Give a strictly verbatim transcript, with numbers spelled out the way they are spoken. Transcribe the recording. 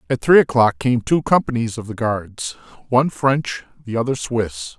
At three o'clock came two companies of the Guards, one French, the other Swiss.